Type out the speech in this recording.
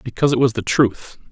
because it was the truth.